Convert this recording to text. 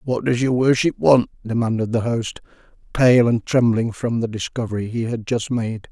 "What does your worship want?" demanded the host, pale and trembling from the discovery he had just made.